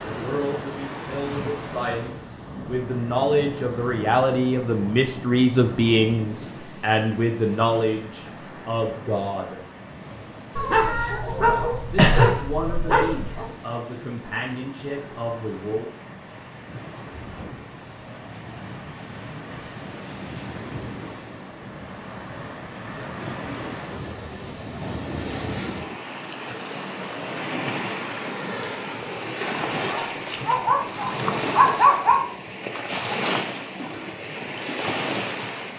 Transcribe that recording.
The world will be filled with science, with the knowledge of the reality of the mysteries of beings, and with the knowledge of God. This is one of the needs of the companionship of the wolf.